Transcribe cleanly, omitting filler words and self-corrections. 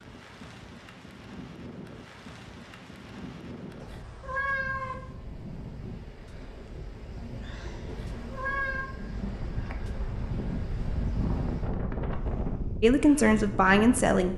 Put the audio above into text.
Daily concerns of buying and selling